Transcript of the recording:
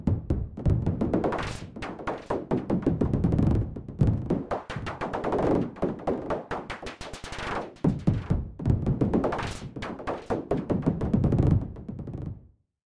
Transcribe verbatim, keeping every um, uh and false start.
(no speech)